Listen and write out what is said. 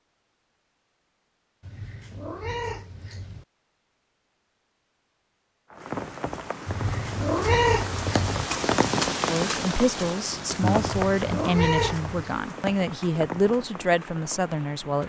And pistols, small sword, and ammunition were gone, saying that he had little to dread from the Southerners while